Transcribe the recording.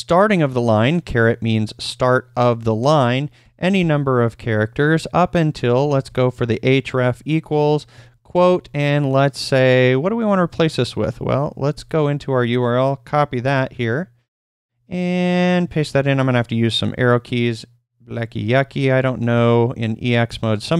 starting of the line, caret means start of the line, any number of characters up until, let's go for the href equals, quote, and let's say, what do we want to replace this with? Well, let's go into our URL, copy that here, and paste that in. I'm going to have to use some arrow keys. Blecky yucky, I don't know, in EX mode. Some